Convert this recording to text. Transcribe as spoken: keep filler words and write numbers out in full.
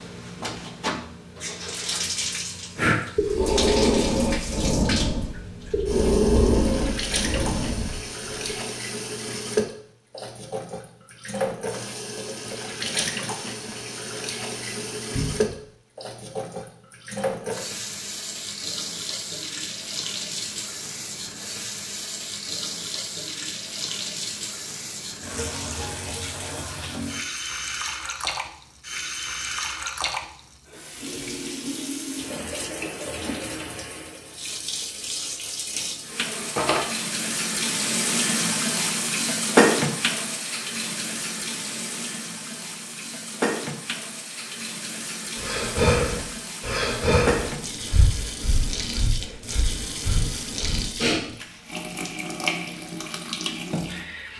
(no speech)